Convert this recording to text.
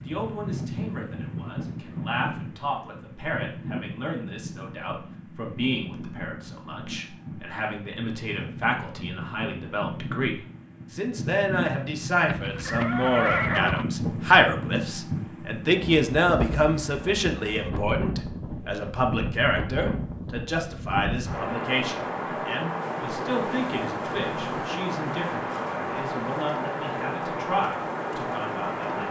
The old one is tamer than it was, and can laugh and talk like the parrot, having learned this, no doubt, from being with the parrot so much, and having the imitative faculty in a highly developed degree. Since then I have deciphered some more of Adam's hieroglyphs, and think he has now become sufficiently important as a public character to justify this publication. M is still thinking to fish, but she's indifferent about that is, and will not let me have it to try. Took on about that